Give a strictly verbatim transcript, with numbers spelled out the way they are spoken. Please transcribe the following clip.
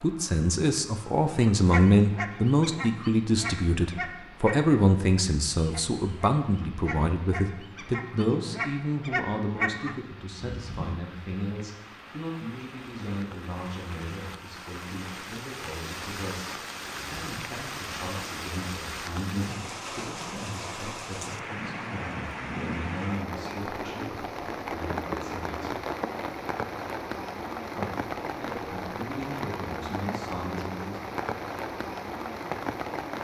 Good sense is, of all things among men, the most equally distributed, for everyone thinks himself so abundantly provided with it, that those even who are the most difficult to satisfy in everything else do not usually desire a larger measure of this quality than they already possess. And in fact, the chance again of finding it, it is not expect that it comes from where we know in this scripture, and it's a bit. But,